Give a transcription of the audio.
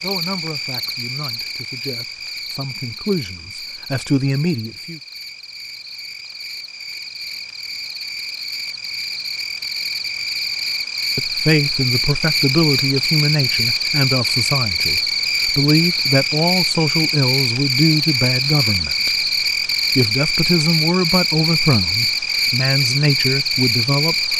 Though a number of facts unite to suggest some conclusions as to the immediate future. Faith in the perfectibility of human nature and of society, believed that all social ills were due to bad government. If despotism were but overthrown, man's nature would develop